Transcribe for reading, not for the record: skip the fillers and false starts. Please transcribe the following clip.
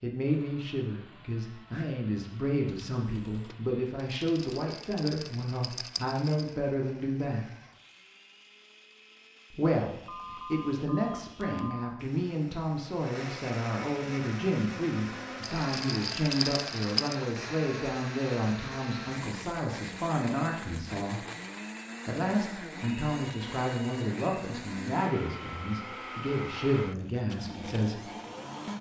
It made me shiver, 'cause I ain't as brave as some people, but if I showed the white feather, well, I knowed better than do that. Well, it was the next spring after me and Tom Sawyer set our old nigger Jim free, the time he was chained up for a runaway slave down there on Tom's Uncle Silas's farm in Arkansas. At last, when Tom was describing one of the roughest and raggedest ones, he gave a shiver and a gasp and says,